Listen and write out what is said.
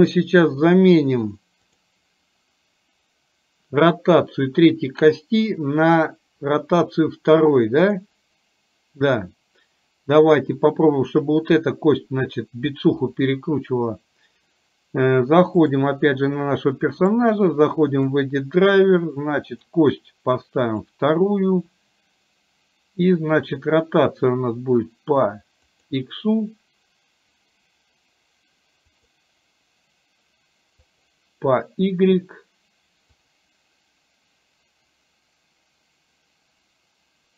Мы сейчас заменим ротацию третьей кости на ротацию второй, да? Да. Давайте попробуем, чтобы вот эта кость, значит, бицуху перекручивала. Заходим опять же на нашего персонажа, заходим в Edit Driver, значит, кость поставим вторую. И, значит, ротация у нас будет по X. По Y.